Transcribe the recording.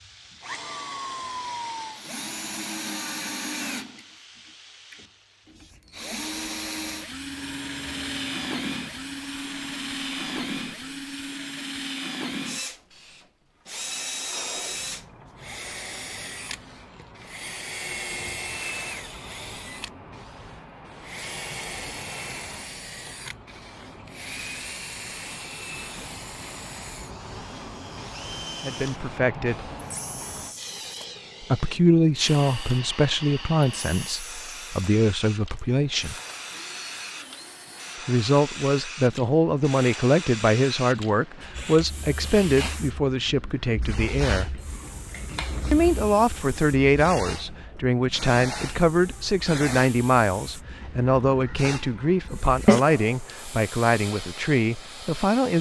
Had been perfected. A peculiarly sharp and specially applied sense of the Earth's overpopulation. The result was that the whole of the money collected by his hard work was expended before the ship could take to the air. It remained aloft for 38 hours, during which time it covered 690 miles, and although it came to grief upon alighting by colliding with a tree, the final